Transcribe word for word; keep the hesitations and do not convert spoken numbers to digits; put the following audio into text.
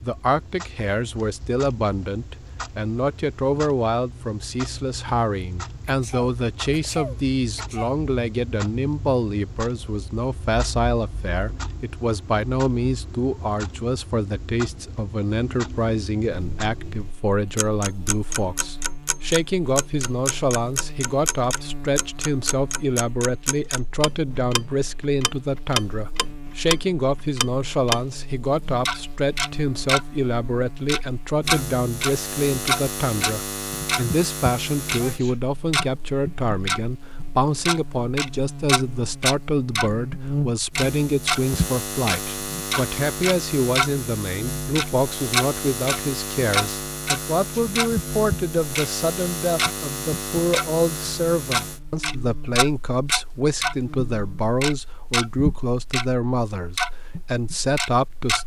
The Arctic hares were still abundant, and not yet overwild from ceaseless harrying, and though the chase of these long-legged and nimble leapers was no facile affair, it was by no means too arduous for the tastes of an enterprising and active forager like Blue Fox. Shaking off his nonchalance, he got up, stretched himself elaborately, and trotted down briskly into the tundra. Shaking off his nonchalance, he got up, stretched himself elaborately, and trotted down briskly into the tundra. In this fashion, too, he would often capture a ptarmigan, pouncing upon it just as the startled bird was spreading its wings for flight. But happy as he was in the main, Blue Fox was not without his cares. But what will be reported of the sudden death of the poor old servant? Once the playing cubs whisked into their burrows or drew close to their mothers, and set up to